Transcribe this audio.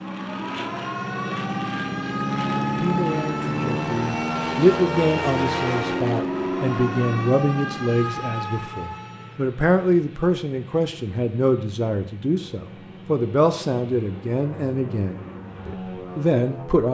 He arrived carefully, lit the gun on the same spot, and began rubbing its legs as before. But apparently the person in question had no desire to do so, for the bell sounded again and again. Then, put